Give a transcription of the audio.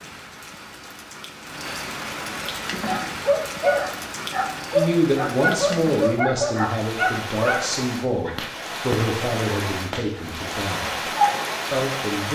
He knew that once more he must inhabit the darksome void for her father had been taken to die.